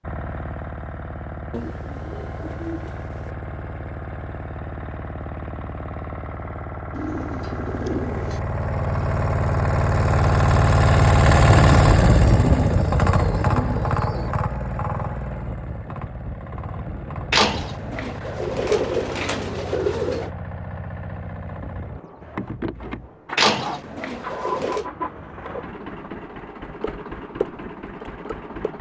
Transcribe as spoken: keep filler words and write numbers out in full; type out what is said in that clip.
(no speech)